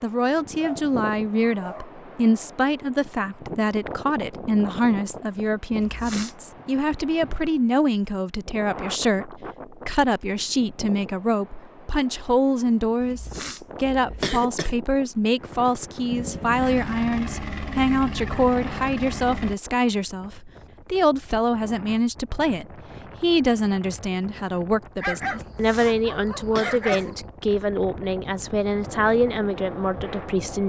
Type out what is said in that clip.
The royalty of July reared up, in spite of the fact that it caught it in the harness of European cabinets. You have to be a pretty knowing cove to tear up your shirt, cut up your sheet to make a rope, punch holes in doors, get up false papers, make false keys, file your irons, hang out your cord, hide yourself and disguise yourself. The old fellow hasn't managed to play it. He doesn't understand how to work the business. Never any untoward event gave an opening as when an Italian immigrant murdered a priest in